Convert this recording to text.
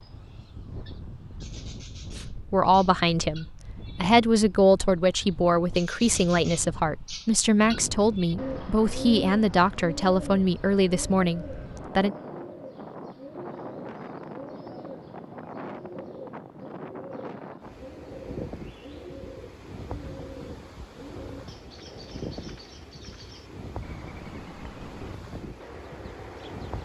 were all behind him. Ahead was a goal toward which he bore with increasing lightness of heart. Mr. Max told me, both he and the doctor telephoned me early this morning, that it...